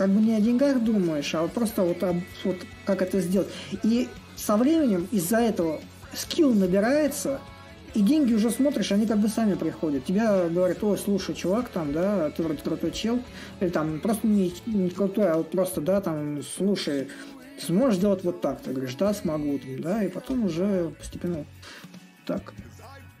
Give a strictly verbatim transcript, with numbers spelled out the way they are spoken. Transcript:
как бы не о деньгах думаешь, а вот просто вот, вот как это сделать. И со временем из-за этого скилл набирается, и деньги уже смотришь, они как бы сами приходят. Тебя говорят: ой, слушай, чувак, там, да, ты вроде крутой чел, или там просто не, не крутой, а вот просто, да, там, слушай, сможешь сделать вот так? Ты говоришь: да, смогу, там, да, и потом уже постепенно так.